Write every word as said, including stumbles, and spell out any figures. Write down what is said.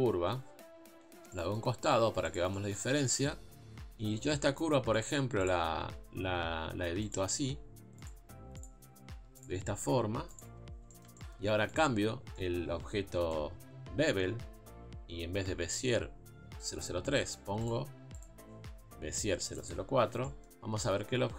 curva, la hago a un costado para que veamos la diferencia. Y yo esta curva, por ejemplo, la, la, la edito así, de esta forma. Y ahora cambio el objeto bevel y en vez de Bezier cero cero tres pongo Bezier cero cero cuatro. Vamos a ver que el,